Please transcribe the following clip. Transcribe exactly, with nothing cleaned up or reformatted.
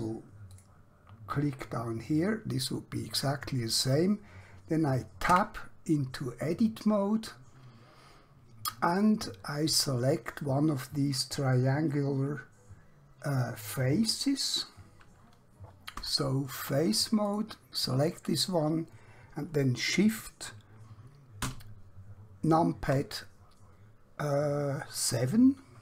So click down here, this would be exactly the same. Then I tap into edit mode and I select one of these triangular uh, faces. So face mode, select this one and then shift numpad uh, seven